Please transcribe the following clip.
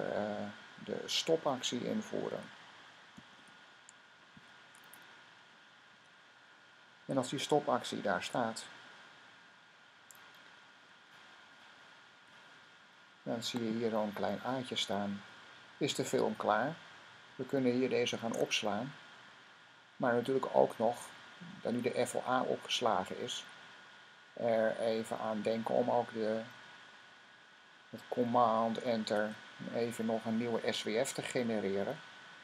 de stopactie invoeren. En als die stopactie daar staat, dan zie je hier al een klein aatje staan. Is de film klaar? We kunnen hier deze gaan opslaan. Maar natuurlijk ook nog, dat nu de FLA opgeslagen is, er even aan denken om ook het command enter even nog een nieuwe SWF te genereren.